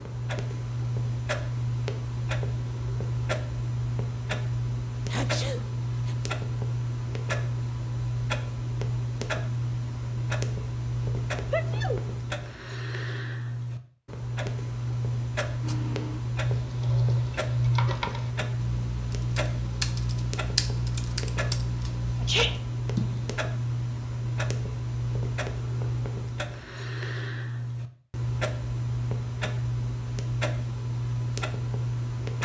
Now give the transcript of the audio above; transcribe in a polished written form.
(no speech)